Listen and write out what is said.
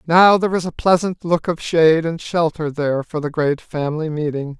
Now there was a pleasant look of shade and shelter there for the great family meeting.